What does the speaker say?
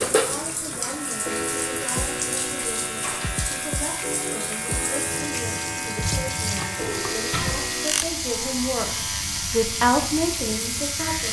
Without making the problem.